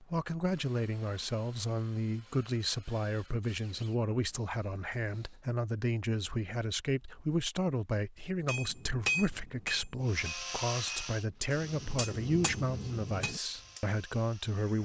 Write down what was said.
While congratulating ourselves on the goodly supply of provisions and water we still had on hand, and on the dangers we had escaped, we were startled by hearing a most terrific explosion caused by the tearing apart of a huge mountain of ice. I had gone to her